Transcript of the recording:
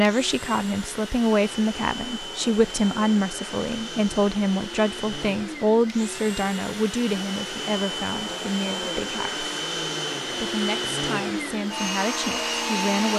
Whenever she caught him slipping away from the cabin, she whipped him unmercifully and told him what dreadful things old Mr. D'Arnot would do to him if he ever found him near the big house. But the next time Samson had a chance, he ran away